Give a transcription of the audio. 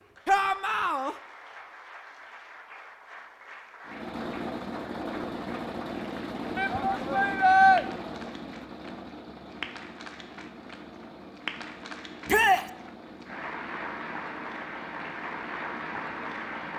Come on!